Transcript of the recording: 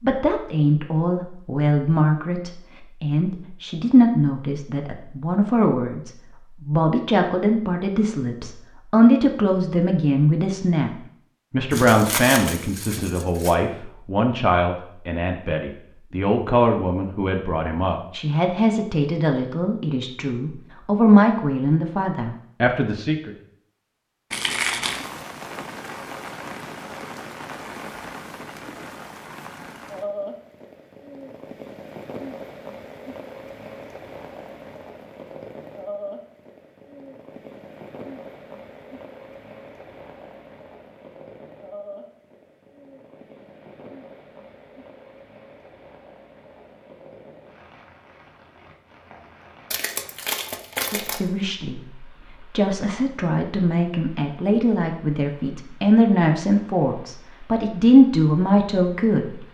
But that ain't all, wailed Margaret, and she did not notice that at one of her words, Bobby chuckled and parted his lips, only to close them again with a snap. Mr. Brown's family consisted of a wife, one child, and Aunt Betty, the old colored woman who had brought him up. She had hesitated a little, it is true, over Mike Whalen, the father. After the secret. Feverishly, just as they tried to make him act ladylike with their feet and their knives and forks, but it didn't do a mite of good.